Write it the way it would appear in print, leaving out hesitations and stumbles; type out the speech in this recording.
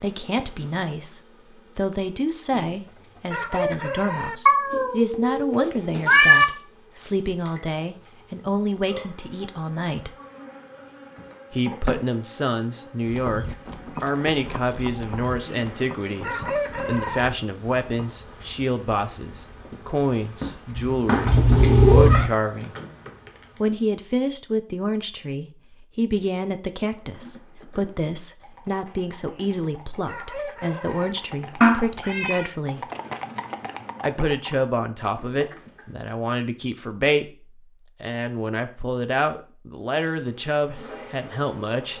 They can't be nice, though they do say, as fat as a dormouse. It is not a wonder they are fat, sleeping all day and only waking to eat all night. Heap Putnam Sons, New York, are many copies of Norse antiquities in the fashion of weapons, shield bosses, coins, jewelry, wood carving. When he had finished with the orange tree, he began at the cactus, but this, not being so easily plucked as the orange tree, pricked him dreadfully. I put a chub on top of it that I wanted to keep for bait, and when I pulled it out, the letter of the chub hadn't helped much.